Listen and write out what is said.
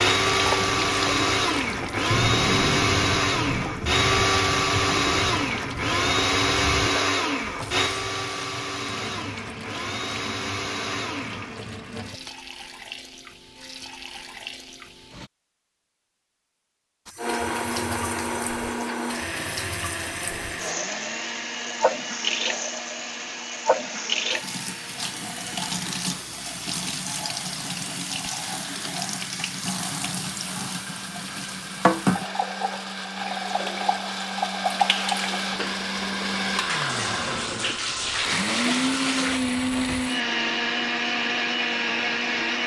(no speech)